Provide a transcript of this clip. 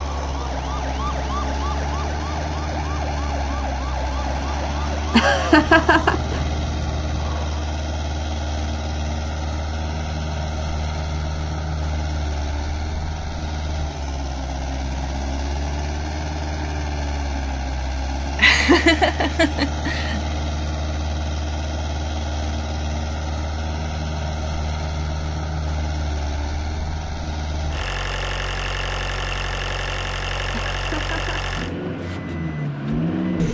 (no speech)